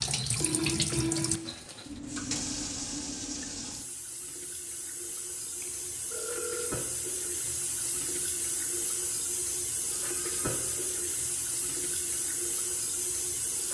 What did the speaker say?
(no speech)